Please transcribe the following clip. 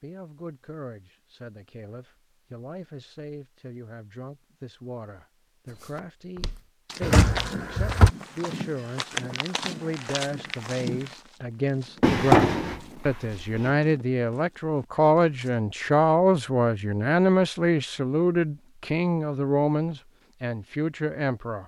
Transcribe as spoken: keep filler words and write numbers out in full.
"Be of good courage," said the Caliph. "Your life is saved till you have drunk this water." The crafty Abraham accepted the assurance and instantly dashed the vase against the ground. It is united. The Electoral College, and Charles was unanimously saluted King of the Romans and future Emperor.